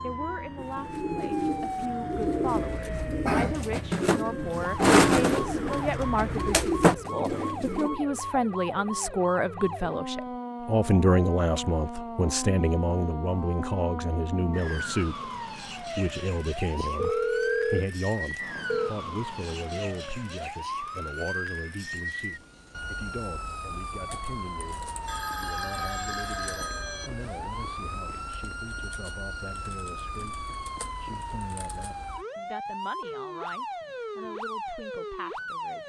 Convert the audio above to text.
There were, in the last place, a few good followers, neither rich nor poor, famous nor yet remarkably successful, with whom he was friendly on the score of good fellowship. Often during the last month, when standing among the rumbling cogs in his new Miller suit, which ill became him, he had yawned, thought wistfully of the old pea jacket and the waters of a deep blue sea. If you don't, and we've got the pinion gate, you will not have the liberty at all. Oh no, let us see how she frees herself off that perilous scrape. She's coming out now. You got the money, all right. And a little twinkle passed over his